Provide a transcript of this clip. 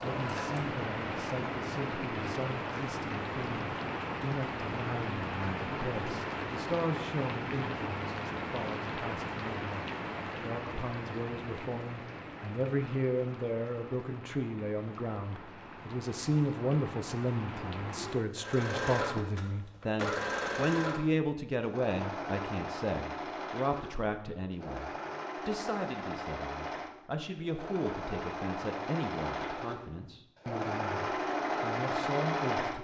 Let me see that I recite the sacred Son of Christi according in a time best. The stars shone in pines as the clouds passed beyond. Dark pines rose before me, and every here and there a broken tree lay on the ground. It was a scene of wonderful solemnity and stirred strange thoughts within me. Then, when you will be able to get away, I can't say. You're off the track to anywhere. Decidedly, said I should be a fool to take offense at any want of confidence. I never saw on earth to